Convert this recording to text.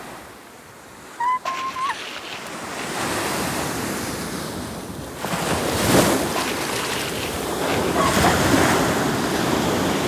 (no speech)